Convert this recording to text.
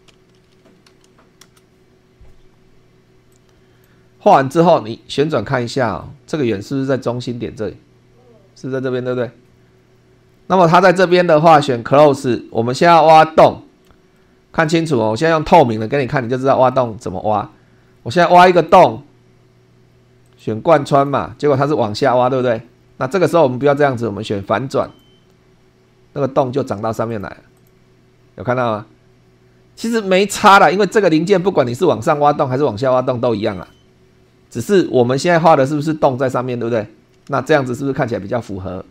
画完之后，你旋转看一下哦，这个圆是不是在中心点这里？是在这边，对不对？那么它在这边的话，选 close， 我们现在要挖洞，看清楚哦。我现在用透明的给你看，你就知道挖洞怎么挖。我现在挖一个洞，选贯穿嘛，结果它是往下挖，对不对？那这个时候我们不要这样子，我们选反转，那个洞就长到上面来了，有看到吗？其实没差啦，因为这个零件不管你是往上挖洞还是往下挖洞都一样啊。只是我们现在画的是不是洞在上面，对不对？那这样子是不是看起来比较符合